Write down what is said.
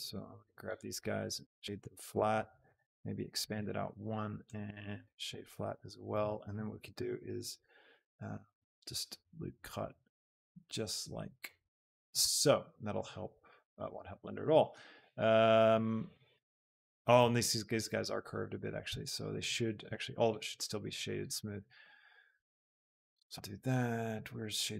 So I'm going to grab these guys and shade them flat, maybe expand it out 1 and shade flat as well. And then what we could do is just loop cut just like so. That'll help. Won't help Blender at all. Oh, and these guys are curved a bit actually, so they should actually, all of it should still be shaded smooth. So I'll do that. Where's shade